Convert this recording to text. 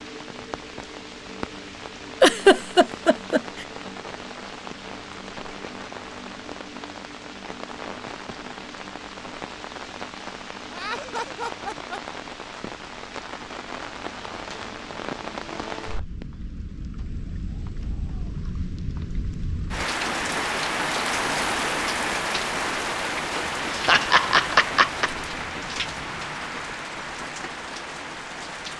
(no speech)